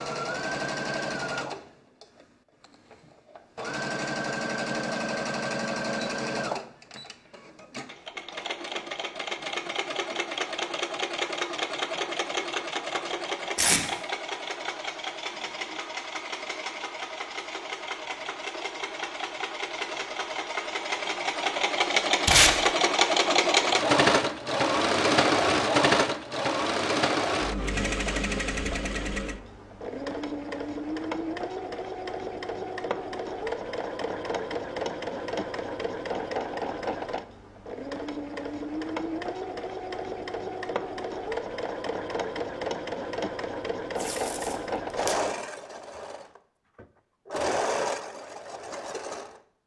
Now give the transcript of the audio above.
(no speech)